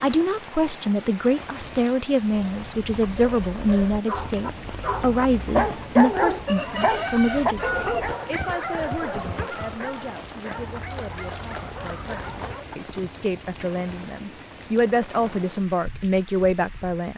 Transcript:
I do not question that the great austerity of manners which is observable in the United States arises, in the first instance, from religious faith. If I say a word to him, I have no doubt he would give the whole of you a packet for a present, to escape after landing them. You had best also disembark and make your way back by land.